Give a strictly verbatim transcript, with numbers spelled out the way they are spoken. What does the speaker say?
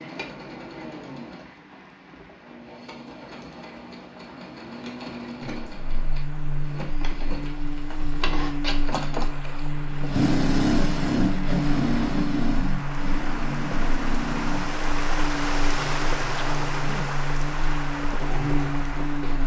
(no speech)